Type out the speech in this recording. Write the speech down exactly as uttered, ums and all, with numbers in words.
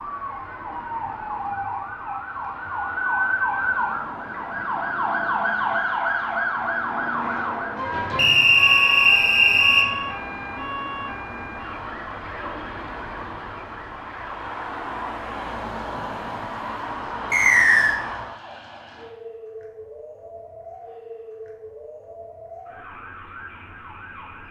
(no speech)